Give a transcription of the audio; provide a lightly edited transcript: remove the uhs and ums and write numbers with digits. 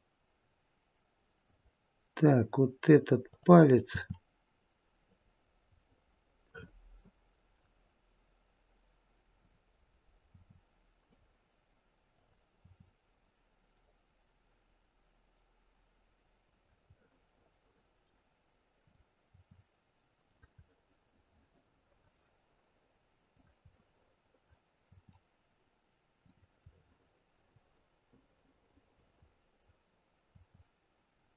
Так, вот этот палец